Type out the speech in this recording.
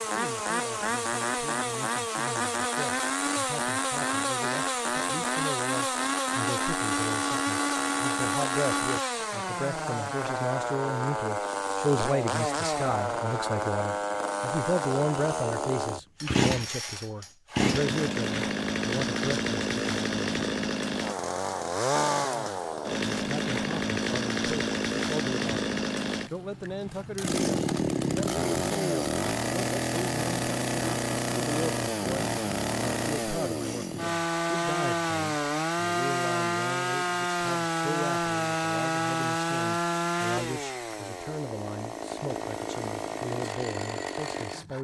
Breath from the horse's nostril and neutral shows white against the sky and looks like water. If we felt the warm breath on our faces, each man checked his oar. Right here, Kevin. I want the correct one. Don't let the Nantucket or turn of the line, smoke like a chimney, the old bowl, and basically spouting.